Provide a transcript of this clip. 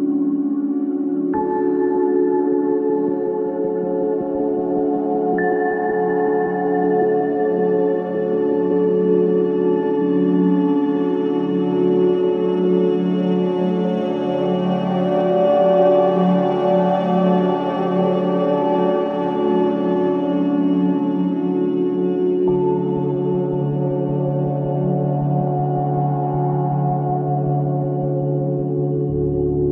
(no speech)